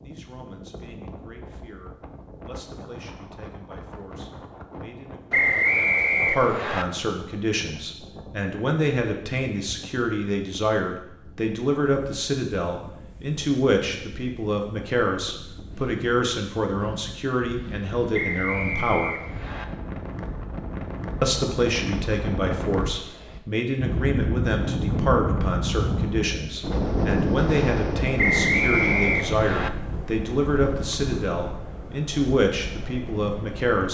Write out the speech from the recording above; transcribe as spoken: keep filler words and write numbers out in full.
These Romans, being in great fear lest the place should be taken by force, made an agreement with them to depart upon certain conditions. And when they had obtained the security they desired, they delivered up the citadel, into which the people of Machaerus put a garrison for their own security, and held it in their own power, lest the place should be taken by force, made an agreement with them to depart upon certain conditions. And when they had obtained the security they desired, they delivered up the citadel, into which the people of Machaerus